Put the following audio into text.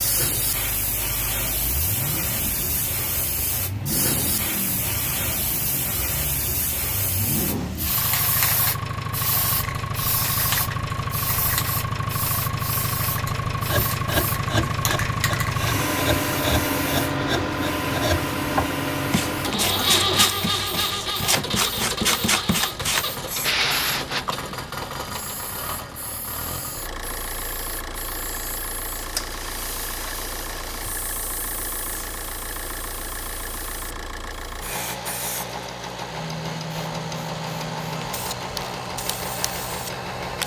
(no speech)